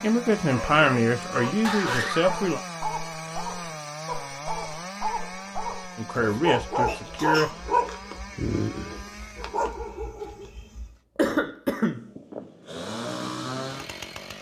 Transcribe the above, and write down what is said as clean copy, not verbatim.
Immigrants and pioneers are usually the self-reliant and incur risk to secure